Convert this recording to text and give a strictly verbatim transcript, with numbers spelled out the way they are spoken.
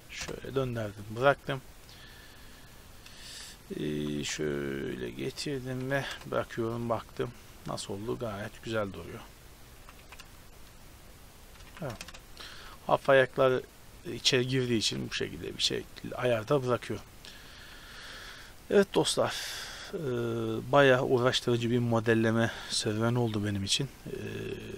Şöyle döndürdüm, bıraktım. Ee, şöyle getirdim ve bırakıyorum, baktım. Nasıl oldu? Gayet güzel duruyor. Evet. Hafif ayaklar içeri girdiği için bu şekilde bir şekilde ayarda bırakıyorum. Evet dostlar. Ee, bayağı uğraştırıcı bir modelleme serüveni oldu benim için. Ee,